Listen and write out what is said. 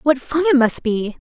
What fun it must be!